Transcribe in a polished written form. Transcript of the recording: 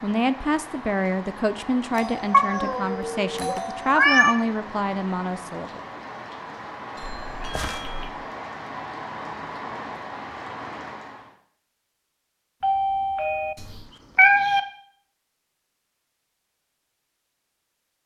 When they had passed the barrier, the coachman tried to enter into conversation, but the traveler only replied in monosyllable.